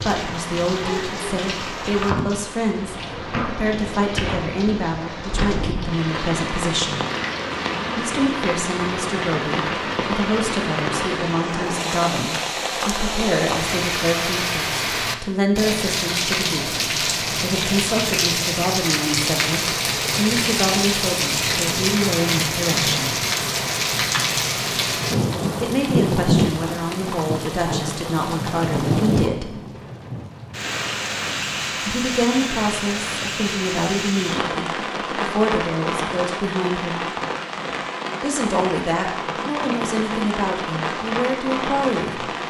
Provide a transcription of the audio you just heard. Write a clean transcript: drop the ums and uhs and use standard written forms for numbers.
But, as the old Duke would say, they were close friends, prepared to fight together any battle which might keep them in their present position. Mr. Macpherson and Mr. Roby, with a host of others who belonged to Mr. Daubeny, were prepared, as they declared themselves, to lend their assistance to the Duke. They had consulted Mr. Daubeny on the subject, and Mr. Daubeny told them they would lead the way in that direction. It may be a question whether on the whole the Duchess did not work harder than he did. He began the process of thinking about it immediately, before the door was closed behind her. "Isn't only that, no one knows anything about him, or where to inquire.